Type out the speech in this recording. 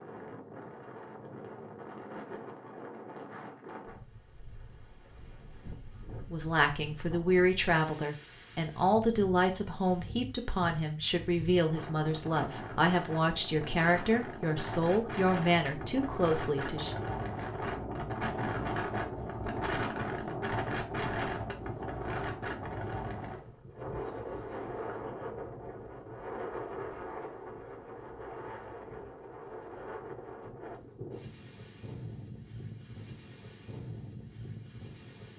was lacking for the weary traveller, and all the delights of home heaped upon him should reveal his mother's love. I have watched your character, your soul, your manner too closely to